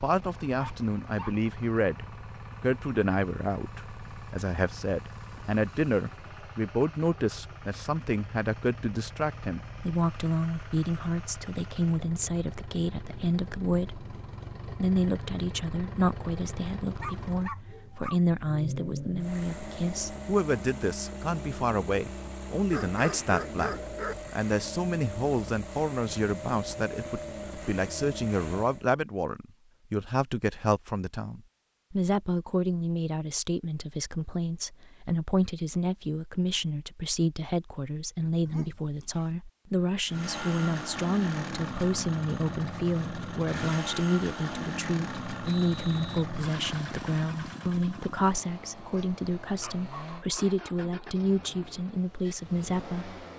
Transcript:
Part of the afternoon, I believe, he read. Gertrude and I were out, as I have said, and at dinner we both noticed that something had occurred to distract him. They walked along with beating hearts till they came within sight of the gate at the end of the wood. Then they looked at each other, not quite as they had looked before, for in their eyes there was the memory of a kiss. Whoever did this can't be far away. Only the night's that black, and there's so many holes and corners hereabouts that it would be like searching a rabbit warren. You'll have to get help from the town. Mazeppa accordingly made out a statement of his complaints, and appointed his nephew a commissioner to proceed to headquarters and lay them before the Tsar. The Russians, who were not strong enough to oppose him in the open field, were obliged immediately to retreat and leave him in full possession of the ground. The Cossacks, according to their custom, proceeded to elect a new chieftain in the place of Mazeppa,